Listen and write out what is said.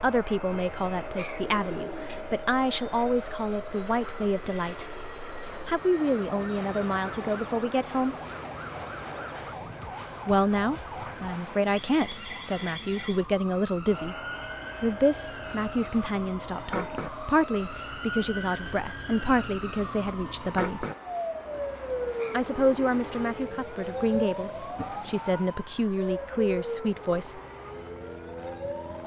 Other people may call that place the Avenue, but I shall always call it the White Way of Delight. Have we really only another mile to go before we get home? Well now, I'm afraid I can't, said Matthew, who was getting a little dizzy. With this, Matthew's companion stopped talking, partly because she was out of breath, and partly because they had reached the buggy. I suppose you are Mr. Matthew Cuthbert of Green Gables, she said in a peculiarly clear, sweet voice.